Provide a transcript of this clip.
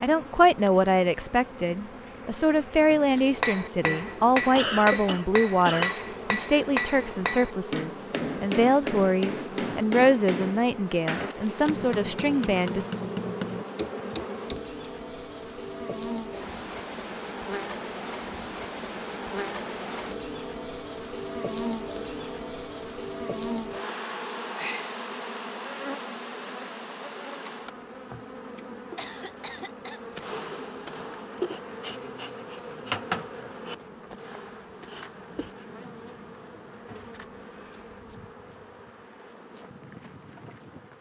I don't quite know what I had expected. A sort of fairyland eastern city, all white marble and blue water, and stately Turks in surplices, and veiled houris, and roses and nightingales, and some sort of string band